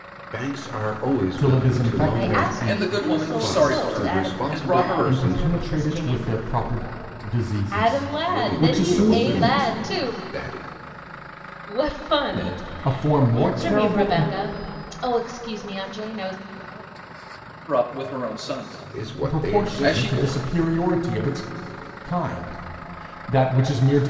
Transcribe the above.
Banks are always willing to loan and the good woman was sorry for her and brought her penetrated with their proper diseases. Adam Ladd. Then he's a lad too. What fun. A form more terrible. Rebecca. Oh, excuse me, I'm Jane. Brought with her own son. Is what proportionate to the superiority of its kind. That which is mere